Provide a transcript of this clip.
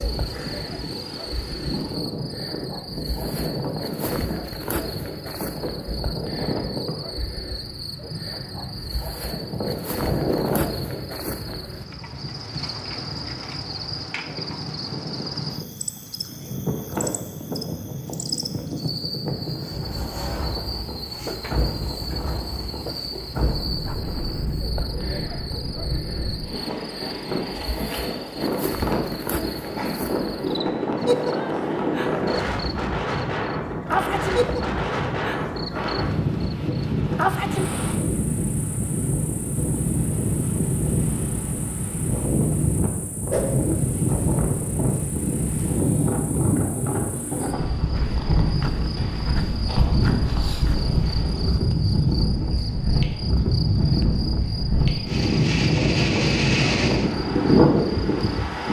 (no speech)